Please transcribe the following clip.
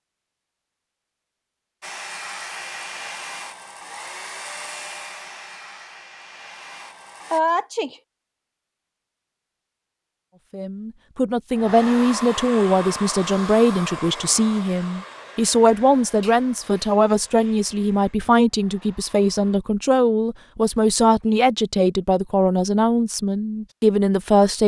Aching. 'Could not think of any reason at all why this Mr. John Braden should wish to see him. He saw at once that Ransford, however strenuously he might be fighting to keep his face under control, was most certainly agitated by the coroner's announcement, given in the first